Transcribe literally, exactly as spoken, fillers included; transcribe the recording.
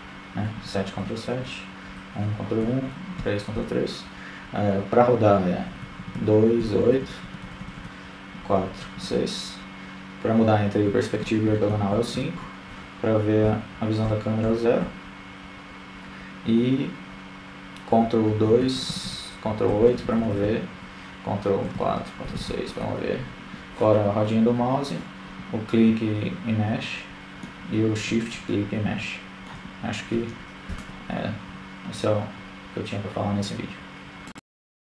né? sete contra sete, um contra um, três contra três. É, para rodar é dois, oito, quatro, seis. Para mudar entre perspectiva e ortogonal é o cinco. Para ver a visão da câmera é o zero. E control dois, control oito para mover, control quatro, control seis para mover. Agora a rodinha do mouse, o clique e mesh e o shift, clique e mesh. Acho que é, esse é o que eu tinha para falar nesse vídeo.